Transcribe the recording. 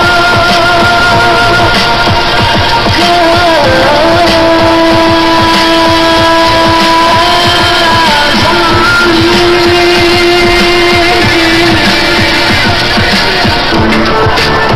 (no speech)